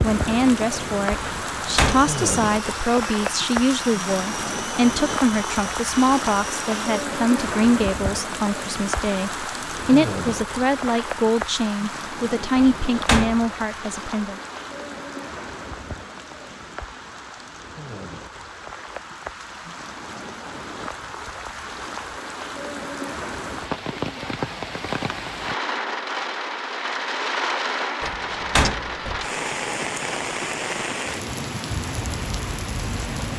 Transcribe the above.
When Anne dressed for it, she tossed aside the pearl beads she usually wore and took from her trunk the small box that had come to Green Gables on Christmas Day. In it was a thread-like gold chain with a tiny pink enamel heart as a pendant.